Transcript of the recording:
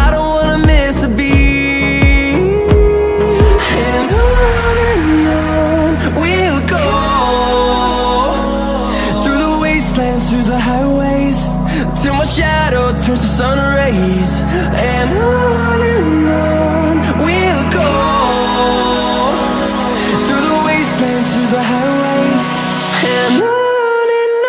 I don't wanna miss a beat. And on we'll go, through the wastelands, through the highways, till my shadow turns to sun rays. And on we'll go, through the wastelands, through the highways, and on.